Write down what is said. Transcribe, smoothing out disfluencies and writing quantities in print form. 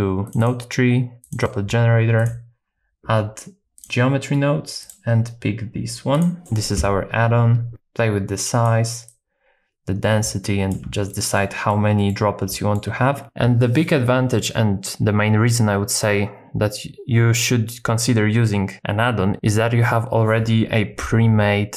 to node tree, droplet generator, add geometry nodes, and pick this one. This is our add-on. Play with the size, the density, and just decide how many droplets you want to have. And the big advantage and the main reason I would say that you should consider using an add-on is that you have already a pre-made